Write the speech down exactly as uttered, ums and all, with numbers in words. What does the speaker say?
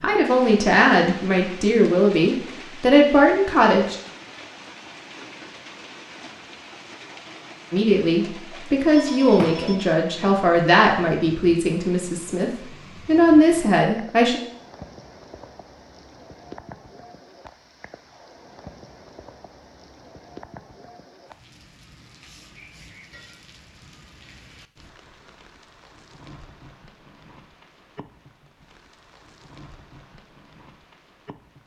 I have only to add, my dear Willoughby, that at Barton Cottage, immediately, because you only can judge how far that might be pleasing to Missus Smith, and on this head I should